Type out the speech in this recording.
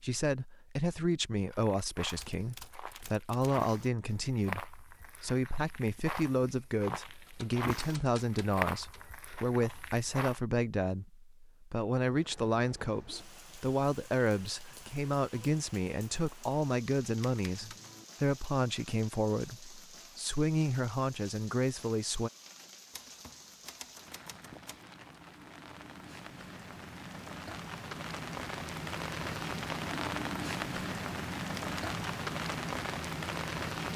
She said, "It hath reached me, O auspicious king, that Ala al-Din continued. So he packed me 50 loads of goods and gave me 10,000 dinars, wherewith I set out for Baghdad. But when I reached the lion's copse, the wild Arabs came out against me and took all my goods and monies. Thereupon she came forward, swinging her haunches and gracefully swaying.